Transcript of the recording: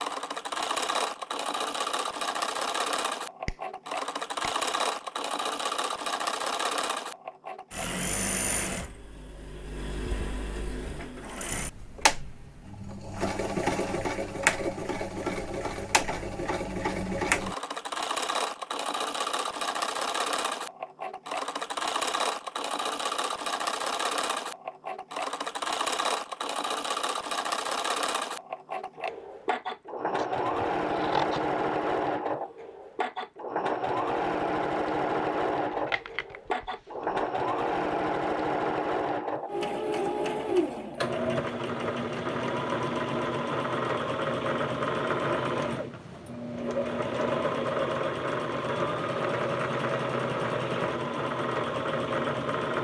(no speech)